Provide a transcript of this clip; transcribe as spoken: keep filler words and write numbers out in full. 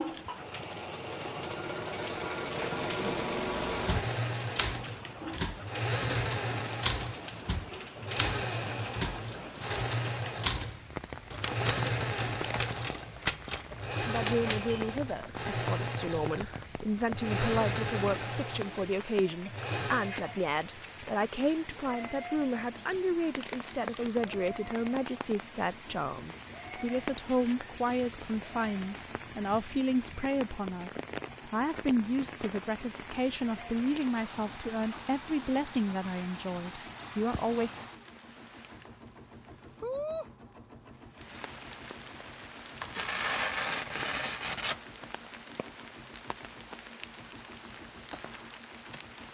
Bringing me hither, responded Sir Norman, inventing a polite little work of fiction for the occasion, and, let me add, that I came to find that rumour had underrated instead of exaggerated Her Majesty's sad charm. We live at home, quiet, confined, and our feelings prey upon us. I have been used to the gratification of believing myself to earn every blessing that I enjoyed. You are always...